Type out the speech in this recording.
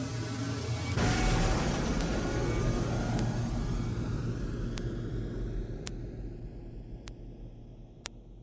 (no speech)